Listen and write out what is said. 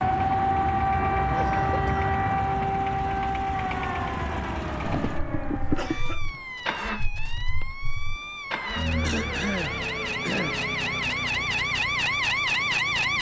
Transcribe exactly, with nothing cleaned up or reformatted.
(no speech)